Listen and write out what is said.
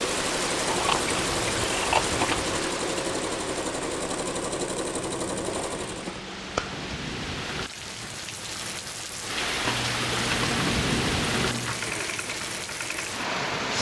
(no speech)